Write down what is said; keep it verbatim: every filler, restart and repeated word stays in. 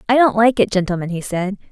I don't like it, gentlemen, he said.